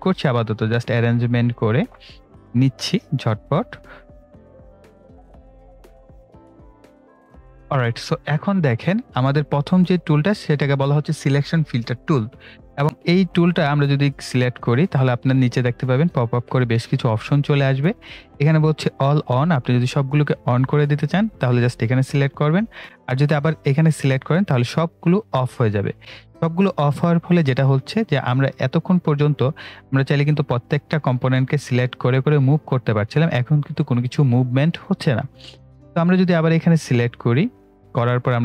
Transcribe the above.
করছি, আপাতত just arrangement করে নিচ্ছি ঝটপট। অলরাইট, সো এখন দেখেন আমাদের প্রথম যে টুলটা সেটাকে বলা হচ্ছে সিলেকশন ফিল্টার টুল, এবং এই টুলটা আমরা যদি সিলেক্ট করি তাহলে আপনার নিচে দেখতে পাবেন পপ আপ করে বেশ কিছু অপশন চলে আসবে। এখানে বলছে অল অন, আপনি যদি সবগুলোকে অন করে দিতে চান তাহলে জাস্ট এখানে সিলেক্ট করবেন, আর যদি আবার এখানে সিলেক্ট করেন তাহলে সবগুলো অফ হয়ে যাবে। সবগুলো অফ হওয়ার ফলে যেটা হচ্ছে যে আমরা এতক্ষণ পর্যন্ত আমরা চাইলে কিন্তু প্রত্যেকটা কম্পোনেন্টকে সিলেক্ট করে করে মুভ করতে পারছিলাম, এখন কিন্তু কোনো কিছু মুভমেন্ট হচ্ছে না। তো আমরা যদি আবার এখানে সিলেক্ট করি, করার পর